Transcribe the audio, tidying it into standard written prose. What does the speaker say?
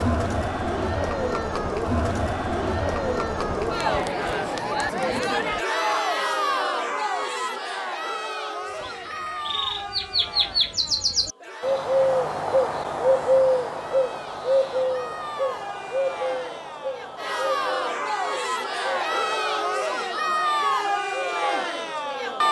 (no speech)